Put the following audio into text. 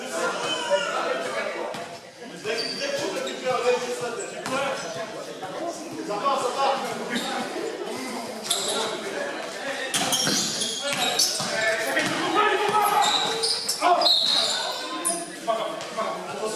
(no speech)